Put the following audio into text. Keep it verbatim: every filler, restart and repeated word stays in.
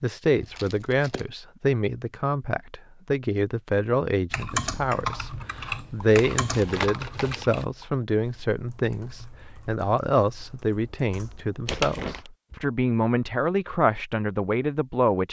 The states were the grantors. They made the compact. They gave the federal agent its powers. They inhibited themselves from doing certain things, and all else they retained to themselves. After being momentarily crushed under the weight of the blow which